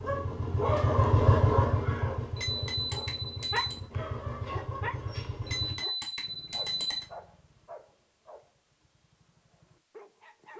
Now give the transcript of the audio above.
(no speech)